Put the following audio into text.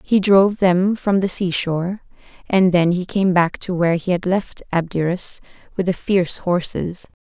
He drove them from the seashore, and then he came back to where he had left Abderus with the fierce horses.